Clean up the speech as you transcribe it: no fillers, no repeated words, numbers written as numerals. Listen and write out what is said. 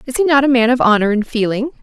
Is he not a man of honor and feeling?